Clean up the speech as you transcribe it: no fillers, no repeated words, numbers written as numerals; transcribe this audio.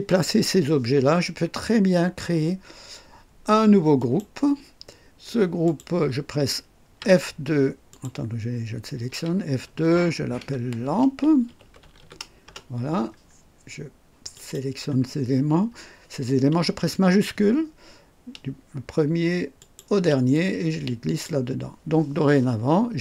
Placer ces objets-là, je peux très bien créer un nouveau groupe. Ce groupe, je presse F2, attendez, je le sélectionne, F2, je l'appelle lampe. Voilà, je sélectionne ces éléments, je presse majuscule, du premier au dernier, et je les glisse là-dedans. Donc dorénavant,